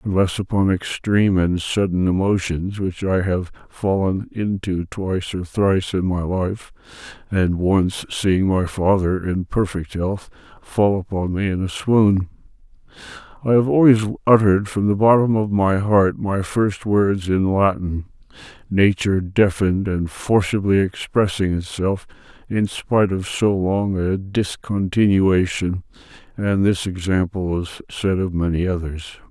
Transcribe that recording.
unless upon extreme and sudden emotions, which I have fallen into twice or thrice in my life, and once seeing my father in perfect health fall upon me in a swoon. I have always uttered from the bottom of my heart my first words in Latin, nature deafened and forcibly expressing itself in spite of so long a discontinuation, and this example is said of many others.